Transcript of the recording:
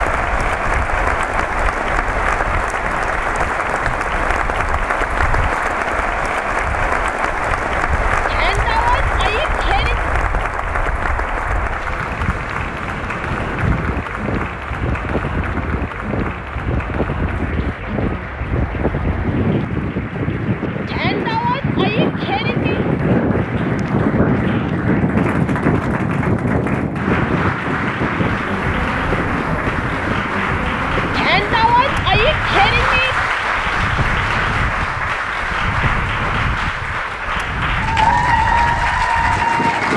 (no speech)